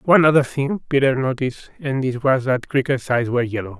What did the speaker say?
One other thing Peter noticed, and this was that cricket's eyes were yellow.